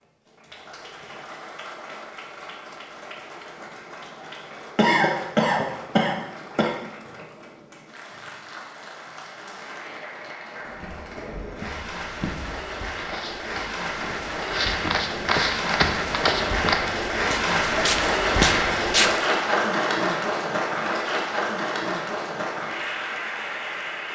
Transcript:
(no speech)